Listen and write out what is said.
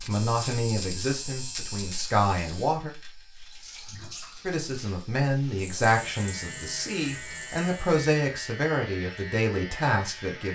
monotony of existence between sky and water, criticism of men, the exactions of the sea, and the prosaic severity of the daily task that gives